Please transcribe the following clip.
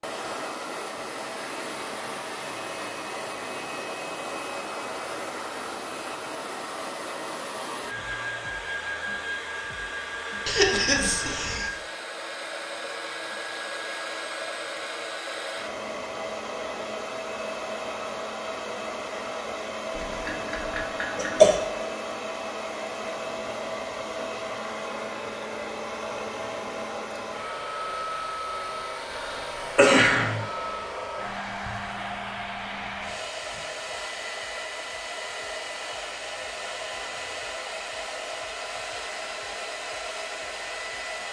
(no speech)